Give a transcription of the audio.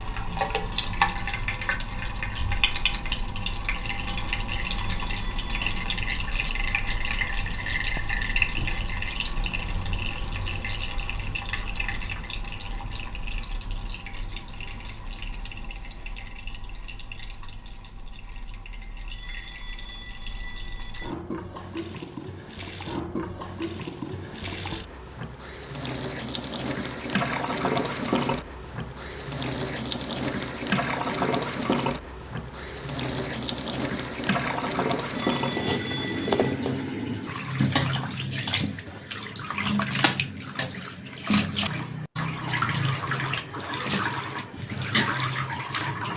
(no speech)